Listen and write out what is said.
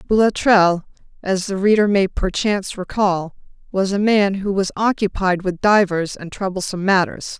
Boulatruelle, as the reader may perchance recall, was a man who was occupied with divers and troublesome matters.